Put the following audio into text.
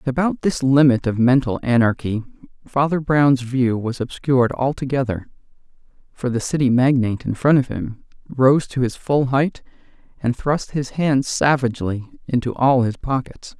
About this limit of mental anarchy, Father Brown's view was obscured altogether, for the city magnate in front of him rose to his full height and thrust his hands savagely into all his pockets.